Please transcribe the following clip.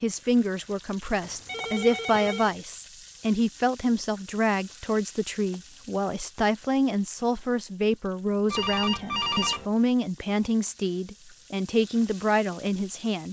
His fingers were compressed as if by a vice, and he felt himself dragged towards the tree, while a stifling and sulphurous vapour rose around him. His foaming and panting steed, and taking the bridle in his hand,